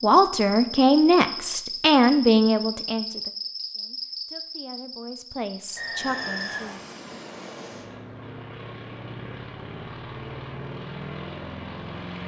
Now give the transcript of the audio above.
Walter came next, and being able to answer the question, took the other boy's place, chuckling to himself.